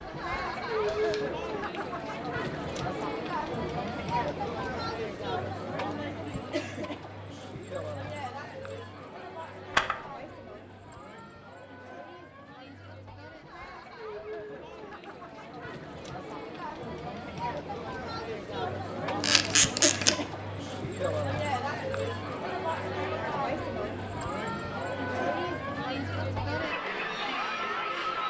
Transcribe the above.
(no speech)